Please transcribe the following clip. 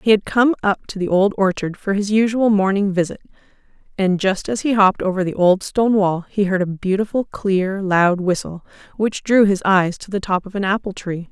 He had come up to the old orchard for his usual morning visit, and just as he hopped over the old stone wall, he heard a beautiful, clear, loud whistle, which drew his eyes to the top of an apple tree.